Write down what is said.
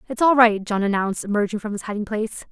"It's all right," John announced, emerging from his hiding place.